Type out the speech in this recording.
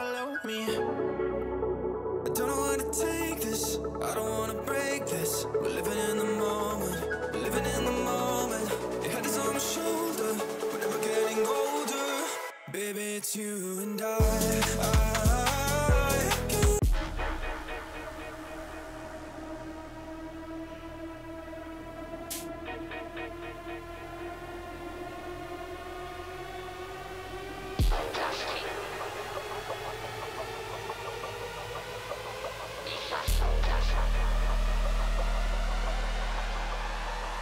follow me. I don't know how to take this, I don't wanna break this. We're living in the moment, we're living in the moment. Your head is on my shoulder, we're never getting older. Baby, it's you and I.